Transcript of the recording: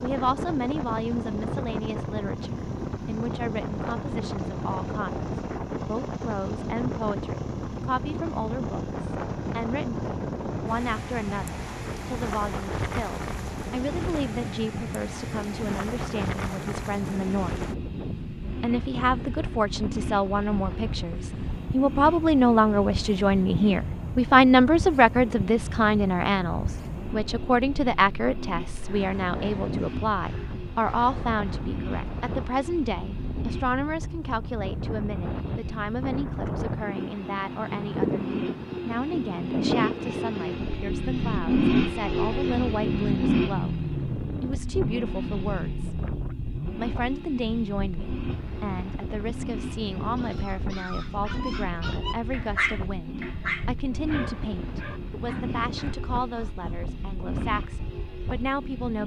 We have also many volumes of miscellaneous literature, in which are written compositions of all kinds, both prose and poetry, copied from older books, and written one after another, till the volume is filled. I really believe that G prefers to come to an understanding with his friends in the North, and if he have the good fortune to sell one or more pictures, he will probably no longer wish to join me here. We find numbers of records of this kind in our annals, which, according to the accurate tests we are now able to apply, are all found to be correct. At the present day, astronomers can calculate to a minute the time of an eclipse occurring in that or any other year. Now and again, a shaft of sunlight will pierce the clouds and set all the little white blooms aglow. It was too beautiful for words. My friend the Dane joined me, and, at the risk of seeing all my paraphernalia fall to the ground at every gust of wind, I continued to paint. It was the fashion to call those letters Anglo-Saxon, but now people know